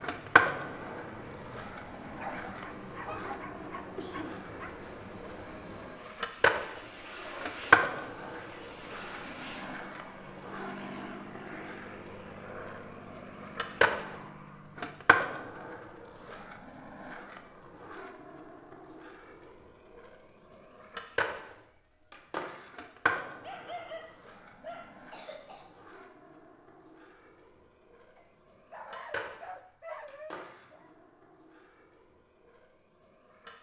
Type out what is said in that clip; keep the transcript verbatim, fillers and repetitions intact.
(no speech)